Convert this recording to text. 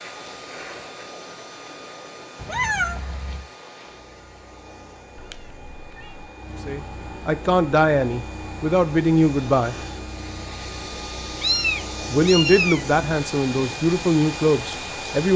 Say, I can't die, Annie, without bidding you goodbye. William did look that handsome in those beautiful new clothes. Everyone